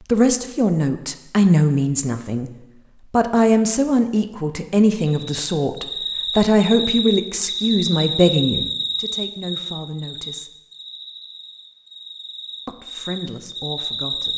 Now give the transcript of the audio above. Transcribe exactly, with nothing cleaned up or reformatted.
The rest of your note I know means nothing, but I am so unequal to anything of the sort that I hope you will excuse my begging you to take no farther notice. Not friendless or forgotten.